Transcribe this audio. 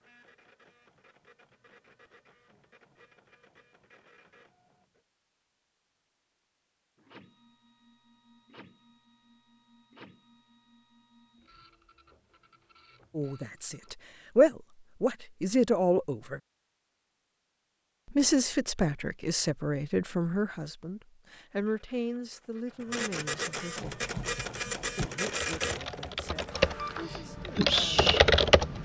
Oh, that's it. Well, what, is it all over? Mrs. Fitzpatrick is separated from her husband and retains the little remains of her fortune.